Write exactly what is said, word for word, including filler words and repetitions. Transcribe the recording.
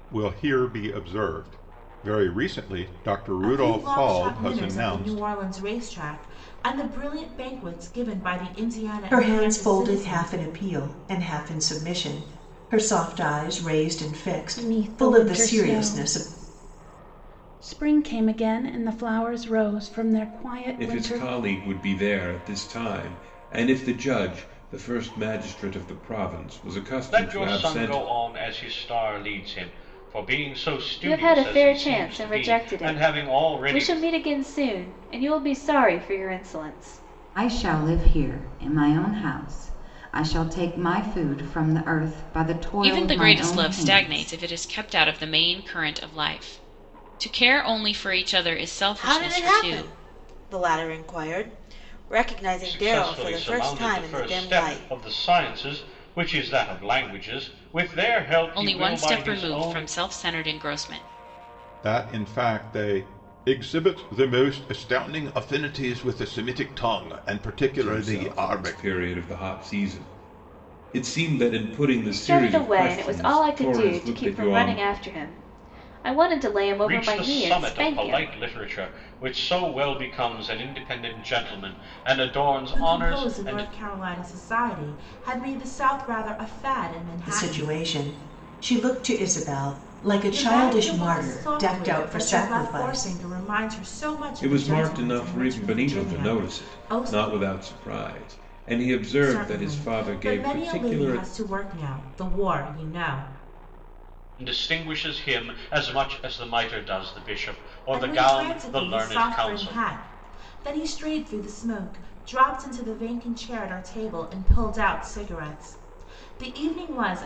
will here be observed. Very recently, Doctor Rudolph Hall has announced the New Orleans racetrack and the brilliant banquets given by the Indiana. Her hands folded half in appeal and half in submission, her soft eyes raised and fixed, full of the seriousness of... Spring came again, and the flowers rose from their quiet winter... If his colleague would be there at this time, and if the judge, the first magistrate of the province, was accustomed to absent... Let your son go on as his star leads him, for being so studious. You have had a fair chance and rejected it, and having already... We shall meet again soon, and you will be sorry for your insolence. I shall live here, in my own house. I shall take my food from the earth by the toil of my own hands. Even the greatest love stagnates if it is kept out of the main current of life. To care only for each other is selfishness for two. How did it happen? The latter inquired, recognizing Darrow for the first time in the dim light. Of the sciences, which is that of languages, with their help only one step removed from self-centered engrossment. That, in fact, they exhibit the most astounding affinities with the Semitic tongue, and particularly the Arabic period of the hot season. It seemed that in putting the series of questions, and it was all I could do to keep from running after him. I wanted to lay him over my knee and spank him. Reach the summit of polite literature, which so well becomes an independent gentleman and adorns honors. The compose in North Carolina society had made the South rather a fad in Manhattan. The situation. She looked to Isabel like a childish martyr decked out for sacrifice. It was marked enough for even Benito to notice it, not without surprise, and he observed that his father gave particular... has to work now. The war, you know. Distinguishes him as much as the mitre does the bishop, or the gown the learned counsel. Then he strayed through the smoke, dropped into the vacant chair at our table, and pulled out cigarettes. The evening was